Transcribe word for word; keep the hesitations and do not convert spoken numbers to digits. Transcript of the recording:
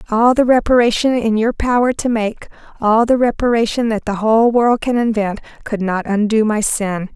all the reparation in your power to make, all the reparation that the whole world can invent, could not undo my sin.